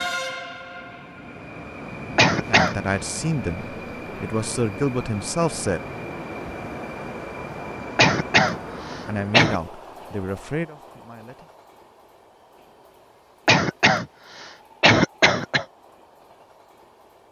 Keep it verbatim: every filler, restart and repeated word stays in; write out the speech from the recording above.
and that I had seen them. It was Sir Gilbert himself said. And I made out they were afraid of my letter.